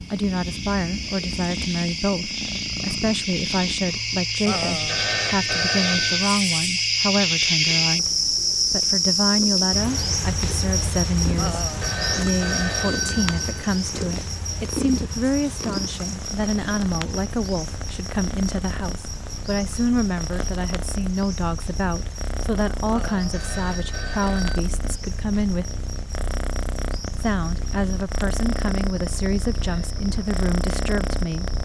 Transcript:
I do not aspire or desire to marry both, especially if I should, like Jacob, have to begin with the wrong one, however tender-eyed. But for divine Yoletta, I could serve 7 years, yea, and 14 if it comes to it. It seemed very astonishing that an animal like a wolf should come into the house, but I soon remembered that I had seen no dogs about, so that all kinds of savage, prowling beasts could come in with sound as of a person coming with a series of jumps into the room disturbed me.